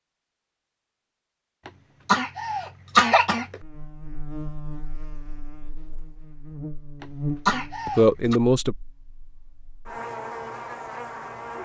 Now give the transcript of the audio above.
Well, in the most